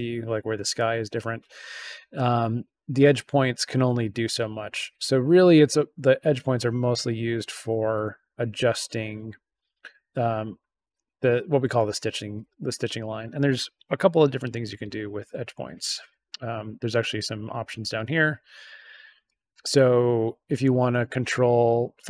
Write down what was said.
like where the sky is different. The edge points can only do so much. So really the edge points are mostly used for adjusting what we call the stitching line. And there's a couple of different things you can do with edge points. There's actually some options down here. So if you want to control